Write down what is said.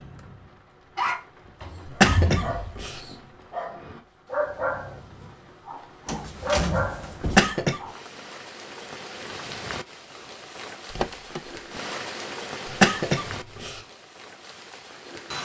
(no speech)